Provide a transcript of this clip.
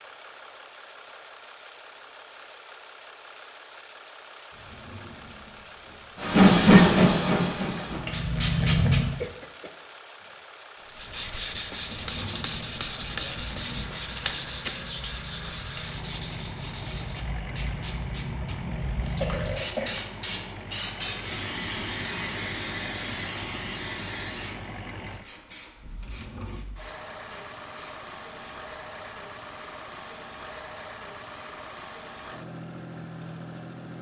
(no speech)